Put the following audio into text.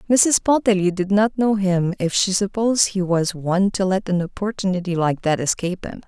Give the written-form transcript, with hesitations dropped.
Mrs. Pontellier did not know him if she supposed he was one to let an opportunity like that escape him.